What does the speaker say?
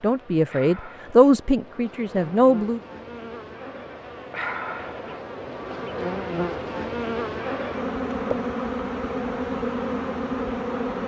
Don't be afraid. Those pink creatures have no blue...